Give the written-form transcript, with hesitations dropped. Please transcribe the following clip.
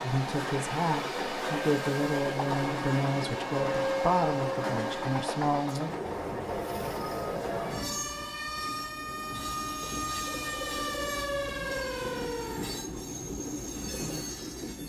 And he took his hat, he did the little bananas which go at the bottom of the bridge, and they're small, right?